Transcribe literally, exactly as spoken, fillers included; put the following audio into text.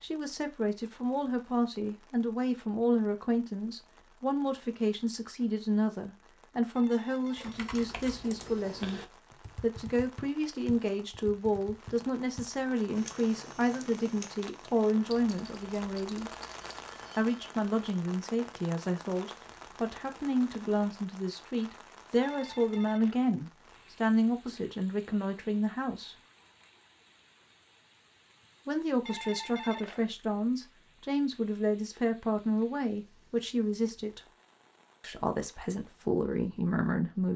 She was separated from all her party, and away from all her acquaintance. One mortification succeeded another, and from the whole she deduced this useful lesson, that to go previously engaged to a ball does not necessarily increase either the dignity or enjoyment of a young lady. I reached my lodgings in safety, as I thought, but happening to glance into the street, there I saw the man again, standing opposite and reconnoitring the house. When the orchestra struck up a fresh dance, James would have led his fair partner away, but she resisted. "All this peasant foolery," he murmured, moving